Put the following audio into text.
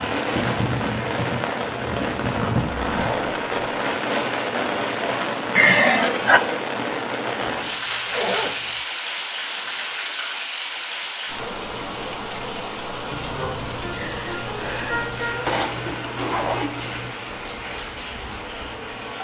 (no speech)